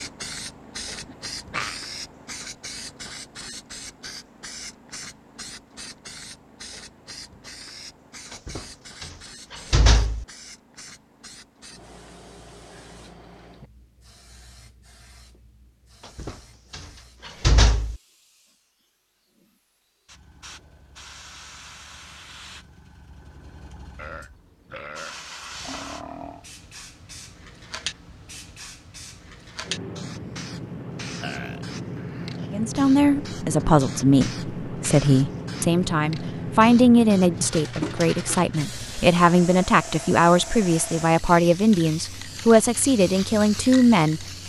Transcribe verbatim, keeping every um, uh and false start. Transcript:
Down there is a puzzle to me, said he, same time finding it in a state of great excitement, it having been attacked a few hours previously by a party of Indians who had succeeded in killing two men